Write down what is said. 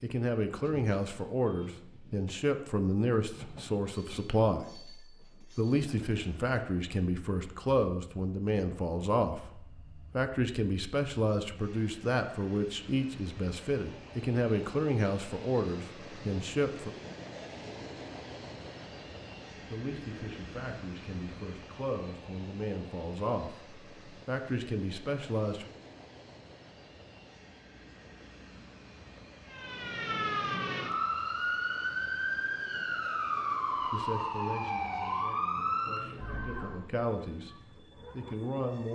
It can have a clearinghouse for orders, then ship from the nearest source of supply. The least efficient factories can be first closed when demand falls off. Factories can be specialized to produce that for which each is best fitted. It can have a clearinghouse for orders, then ship from the least efficient factories can be first closed when demand falls off. Factories can be specialized. This explanation is in different localities. It can run more